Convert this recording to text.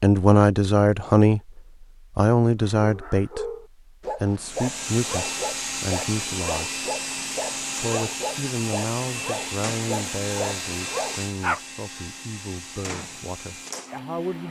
And when I desired honey, I only desired bait, and sweet mucus, and beef lard. For with even the mouths of growling bears and strange, salty, evil birds water. How would